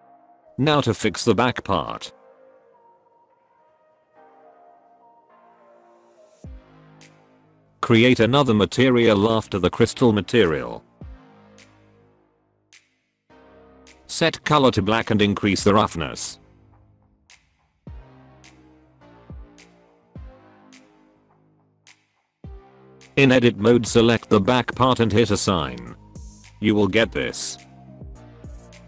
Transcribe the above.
Now to fix the back part. Create another material after the crystal material. Set color to black and increase the roughness. In edit mode, select the back part and hit assign. You will get this.